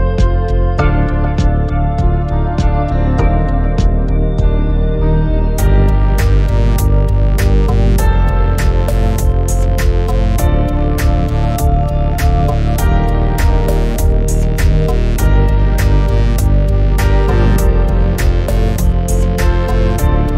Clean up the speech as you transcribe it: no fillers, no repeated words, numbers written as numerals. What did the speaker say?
(no speech)